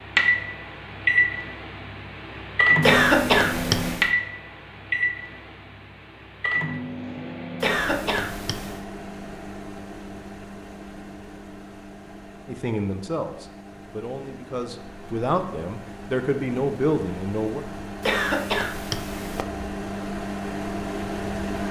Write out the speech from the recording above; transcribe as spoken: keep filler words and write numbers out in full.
Anything in themselves, but only because without them, there could be no building and no work.